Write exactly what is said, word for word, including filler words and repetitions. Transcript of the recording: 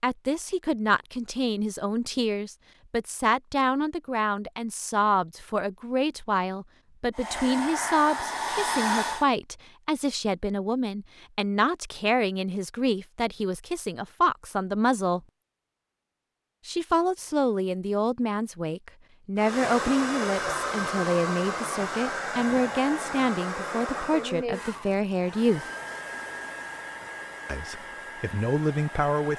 At this he could not contain his own tears, but sat down on the ground and sobbed for a great while, but between his sobs kissing her quite as if she had been a woman, and not caring in his grief that he was kissing a fox on the muzzle. She followed slowly in the old man's wake, never opening her lips until they had made the circuit and were again standing before the portrait of the fair-haired youth. If no living power with